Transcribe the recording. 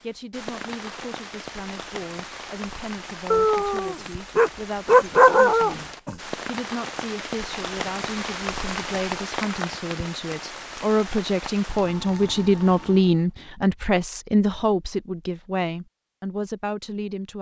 Yet she did not leave a foot of this granite wall as impenetrable as futurity without secret scrutiny. He did not see a fissure without introducing the blade of his hunting sword into it, or a projecting point on which he did not lean and press in the hopes it would give way, and was about to lead him to